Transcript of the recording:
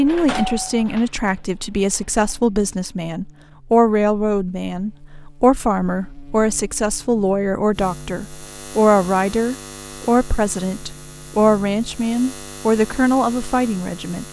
Seemingly interesting and attractive to be a successful businessman, or railroad man, or farmer, or a successful lawyer or doctor, or a writer, or a president, or a ranchman, or the colonel of a fighting regiment.